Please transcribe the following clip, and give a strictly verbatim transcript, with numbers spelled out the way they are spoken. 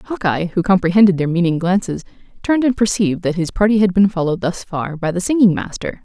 Hawkeye, who comprehended their meaning glances, turned and perceived that his party had been followed thus far by the singing master,